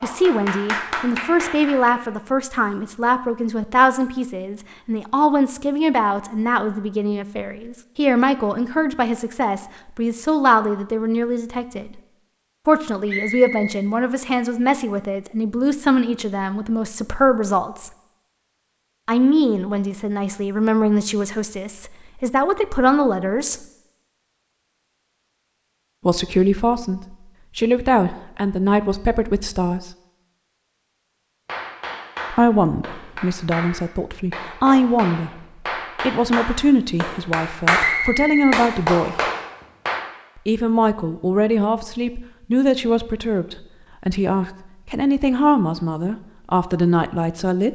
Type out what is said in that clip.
You see, Wendy, when the first baby laughed for the first time, its laugh broke into 1,000 pieces, and they all went skipping about, and that was the beginning of fairies. Here, Michael, encouraged by his success, breathed so loudly that they were nearly detected. Fortunately, as we have mentioned, one of his hands was messy with it, and he blew some on each of them with the most superb results. "I mean," Wendy said nicely, remembering that she was hostess, "is that what they put on the letters?" "Was securely fastened." She looked out, and the night was peppered with stars. "I wonder," Mr. Darling said thoughtfully. "I wonder." It was an opportunity, his wife felt, for telling him about the boy. Even Michael, already half asleep, knew that she was perturbed, and he asked, "Can anything harm us, Mother, after the night lights are lit?"